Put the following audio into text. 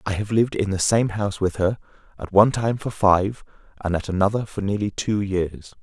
I have lived in the same house with her, at one time for 5, and at another for nearly 2 years.